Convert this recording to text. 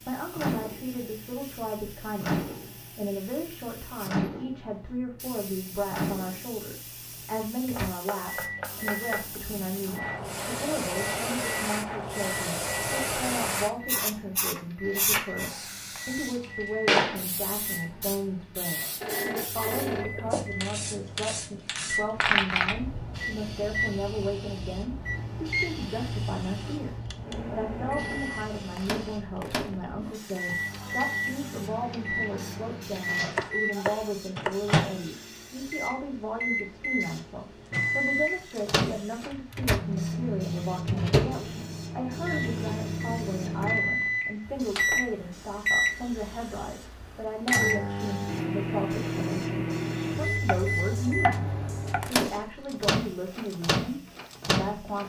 My uncle and I treated this little tribe with kindness, and in a very short time we each had 3 or 4 of these brats on our shoulders, as many on our laps, and the rest between our knees. The elevators came to this monstrous shelter, which turned out vaulted entrances and beautiful turrets, into which the waves came dashing with foam and spray. It was followed that because the North had slept since 1229, he must therefore never waken again. This seemed to justify my fear. But I felt in the height of my newborn hope when my uncle said, "That huge revolving pillar floats down, it would involve us in whirling eddies. You see all these volumes of steam, Axel. When the demonstration we had nothing to fear from the fury of the volcanic eruption. I had heard of the granite causeway in Ireland, and Fingal's Cave in Staffa, some of the Hebrides, but I never yet seen the Celtic explanation. What do those words mean? Is he actually going to listen to reason?" The last point